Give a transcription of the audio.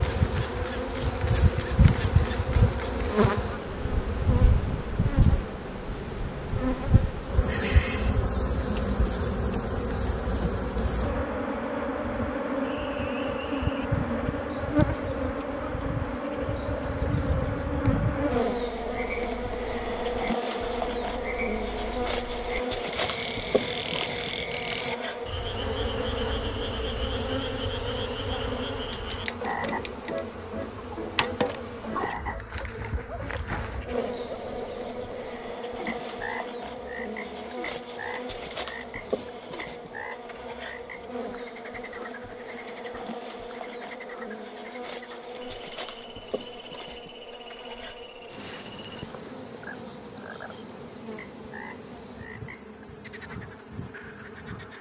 (no speech)